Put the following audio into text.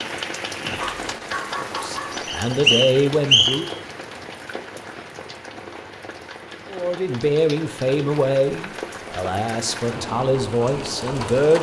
And the day when Bruce in bearing fame away, alas for Tala's voice and bird